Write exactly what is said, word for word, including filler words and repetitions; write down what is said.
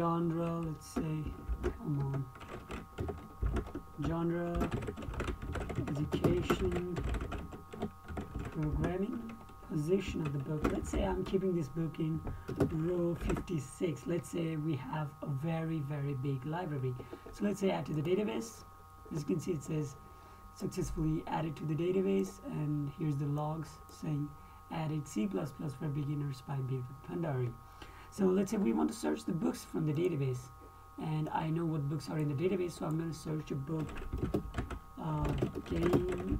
genre, let's say, come on, genre, education, programming, position of the book. Let's say I'm keeping this book in row fifty-six. Let's say we have a very, very big library. So let's say add to the database. As you can see, it says successfully added to the database, and here's the logs saying added C plus plus for beginners by Birgit Pandari. So let's say we want to search the books from the database, and I know what books are in the database, so I'm going to search a book, uh, game